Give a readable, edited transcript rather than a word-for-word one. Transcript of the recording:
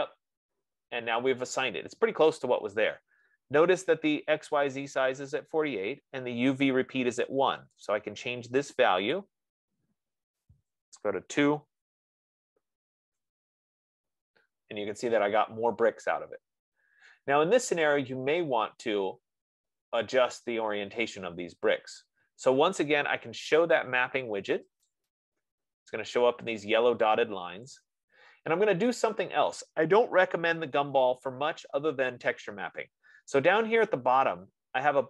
And now we've assigned it. It's pretty close to what was there. Notice that the XYZ size is at 48 and the UV repeat is at 1. So I can change this value. Let's go to 2. And you can see that I got more bricks out of it. Now in this scenario, you may want to adjust the orientation of these bricks. So once again, I can show that mapping widget. It's going to show up in these yellow dotted lines. And I'm going to do something else. I don't recommend the gumball for much other than texture mapping. So down here at the bottom, I have a